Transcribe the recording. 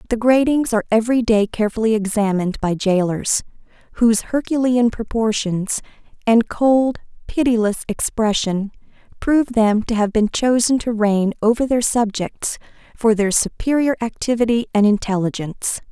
The gratings are every day carefully examined by jailers, whose Herculean proportions and cold, pitiless expression prove them to have been chosen to reign over their subjects for their superior activity and intelligence.